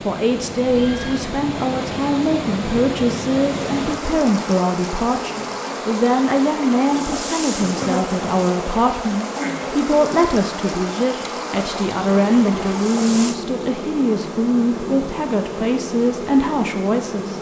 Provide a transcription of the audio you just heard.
For 8 days we spent our time making purchases and preparing for our departure. Then a young man presented himself at our apartment. He brought letters to Brigitte. At the other end of the room stood a hideous group with haggard faces and harsh voices.